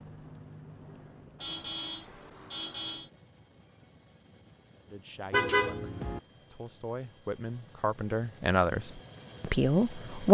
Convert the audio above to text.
Shaggy, Tolstoy, Whitman, Carpenter, and others. Appeal.